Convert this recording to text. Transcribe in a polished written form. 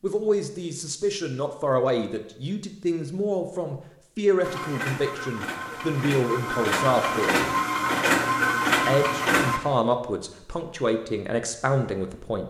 with always the suspicion not far away that you did things more from theoretical conviction than real impulse after all. Edge and palm upwards, punctuating and expounding with the point.